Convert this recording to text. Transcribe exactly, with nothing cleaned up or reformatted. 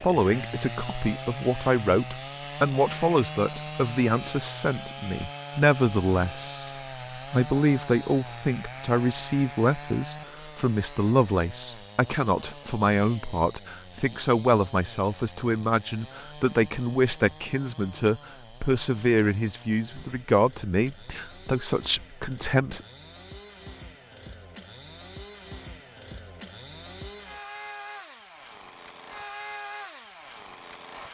Following is a copy of what I wrote, and what follows that of the answer sent me. Nevertheless, I believe they all think that I receive letters from Mister Lovelace. I cannot, for my own part, think so well of myself as to imagine that they can wish their kinsman to persevere in his views with regard to me, though such contempt